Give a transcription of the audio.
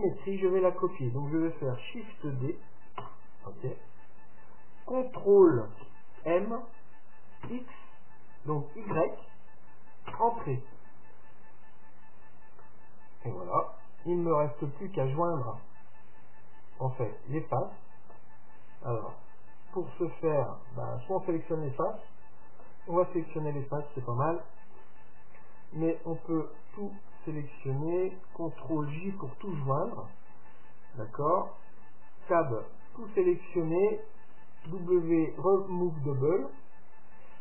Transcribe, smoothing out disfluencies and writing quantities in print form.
symétrie, je vais la copier. Donc je vais faire Shift D, ok, CTRL M, X, donc Y, entrée. Et voilà, il ne me reste plus qu'à joindre en fait les faces. Alors, pour ce faire, soit on sélectionne les faces, on va sélectionner les faces, c'est pas mal, mais on peut tout sélectionner, CTRL J pour tout joindre, d'accord, Tab, tout sélectionner, W, Remove Double,